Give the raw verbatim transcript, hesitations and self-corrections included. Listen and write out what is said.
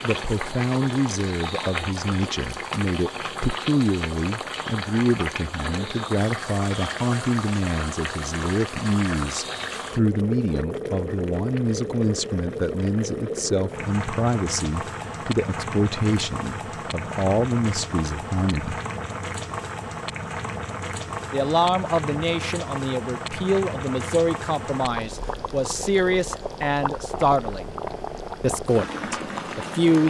The profound reserve of his nature made it peculiarly agreeable to him to gratify the haunting demands of his lyric muse through the medium of the one musical instrument that lends itself in privacy to the exploitation of all the mysteries of harmony. The alarm of the nation on the repeal of the Missouri Compromise was serious and startling. Discordant. The few